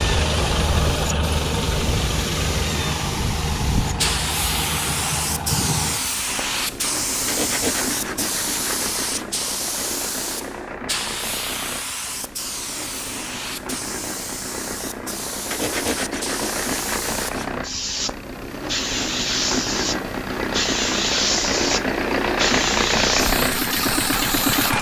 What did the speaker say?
(no speech)